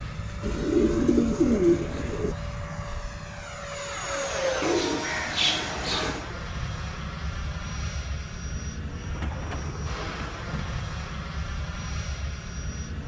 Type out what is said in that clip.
(no speech)